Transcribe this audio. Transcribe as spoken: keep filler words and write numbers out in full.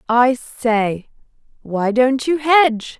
I say, why don't you hedge?